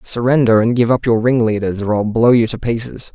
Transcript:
Surrender and give up your ringleaders or I'll blow you to pieces.